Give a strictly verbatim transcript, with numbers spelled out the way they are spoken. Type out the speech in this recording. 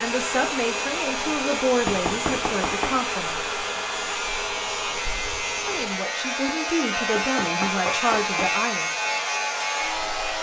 and the sub-matron and two of the board ladies had heard the compliment. And what she going to do to the dummy who had charge of the iron?